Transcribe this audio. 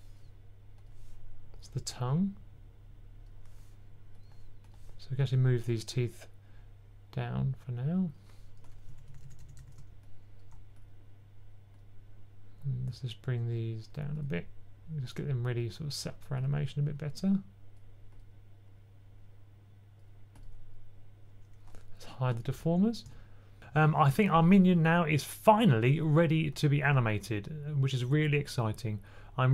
It's the tongue. So we can actually move these teeth down for now. And let's just bring these down a bit. Just get them ready, sort of set for animation a bit better. Let's hide the deformers. I think our minion now is finally ready to be animated, which is really exciting. I'm